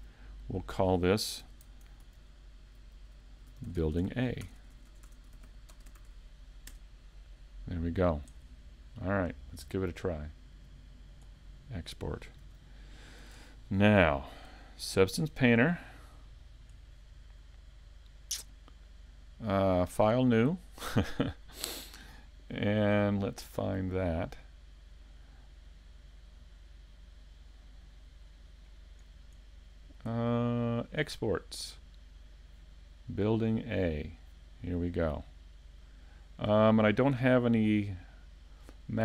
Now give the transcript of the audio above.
We'll call this building A. There we go. All right, let's give it a try. Export. Now, Substance Painter. File new. And let's find that. Exports. Building A. Here we go. And I don't have any